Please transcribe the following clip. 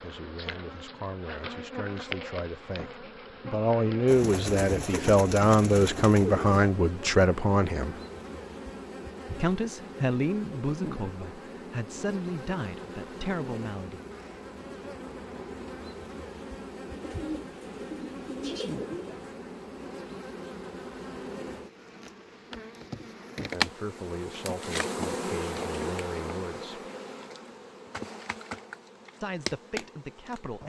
As he ran with his comrades, he strenuously tried to think. But all he knew was that if he fell down, those coming behind would tread upon him. Countess Helene Bezukhova had suddenly died of that terrible malady. And fearfully assaulting the caves in the Roaring Woods. Besides the fate of the capital